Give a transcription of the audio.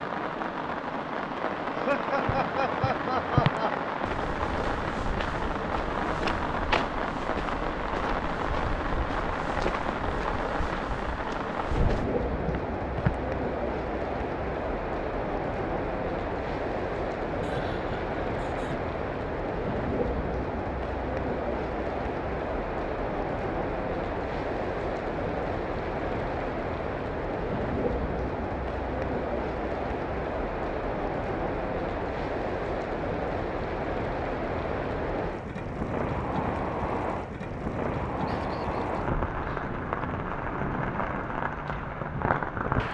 (no speech)